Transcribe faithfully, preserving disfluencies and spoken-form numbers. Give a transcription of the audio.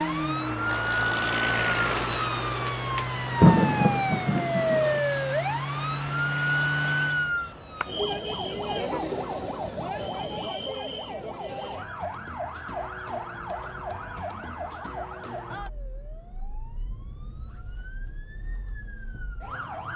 (no speech)